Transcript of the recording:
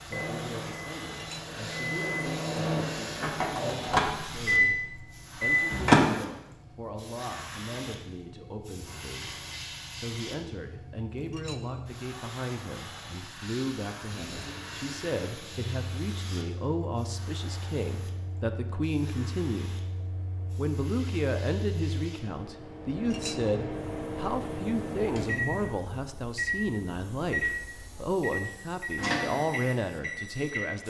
For Allah commanded me to open the gate. So he entered, and Gabriel locked the gate behind him, and flew back to heaven. She said, "It hath reached me, O auspicious king," that the queen continued. When Bulukiya ended his recount, the youth said, "How few things of marvel hast thou seen in thy life? O unhappy!" They all ran at her to take her as the